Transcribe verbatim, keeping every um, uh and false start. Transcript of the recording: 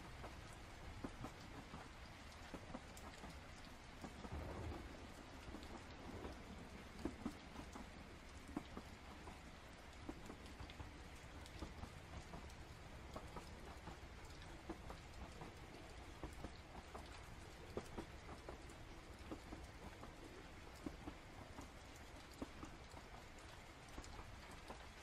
(no speech)